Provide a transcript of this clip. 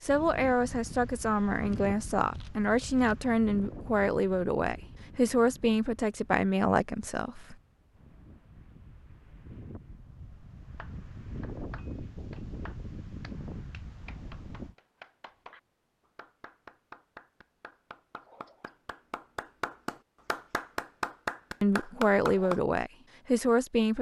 Several arrows had struck his armor and glanced off, and Archie now turned and quietly rode away, his horse being protected by a male like himself. And quietly rode away, his horse being